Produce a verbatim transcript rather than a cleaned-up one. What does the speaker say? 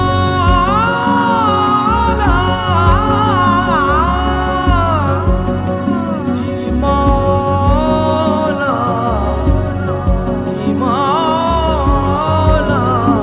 (no speech)